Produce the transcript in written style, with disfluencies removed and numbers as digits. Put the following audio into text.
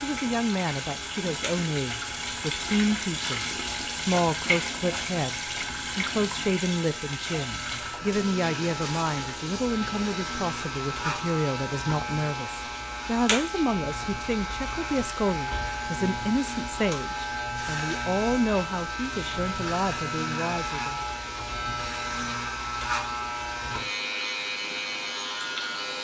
He was a young man about Tito's own age, with keen features, small close-clipped head, and close-shaven lip and chin, giving the idea of a mind as little encumbered as possible with material that was not nervous. There are those among us who think Cecco d'Ascoli was an innocent sage, and we all know how he was burnt alive for being wiser than...